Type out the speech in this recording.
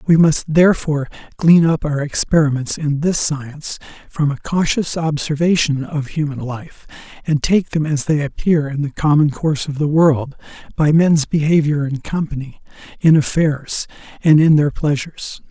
We must therefore glean up our experiments in this science from a cautious observation of human life, and take them as they appear in the common course of the world, by men's behavior in company, in affairs, and in their pleasures.